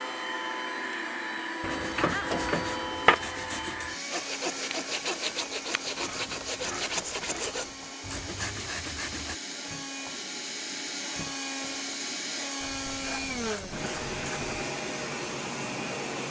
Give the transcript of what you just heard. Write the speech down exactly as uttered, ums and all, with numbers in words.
(no speech)